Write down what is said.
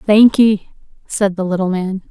"Thank ye," said the little man.